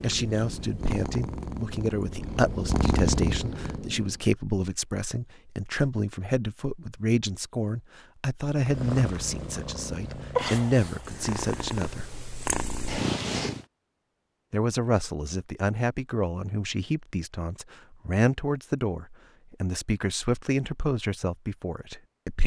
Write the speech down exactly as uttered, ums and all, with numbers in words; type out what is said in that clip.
as she now stood panting, looking at her with the utmost detestation that she was capable of expressing, and trembling from head to foot with rage and scorn, I thought I had never seen such a sight, and never could see such another. There was a rustle as if the unhappy girl on whom she heaped these taunts ran towards the door, and the speaker swiftly interposed herself before it.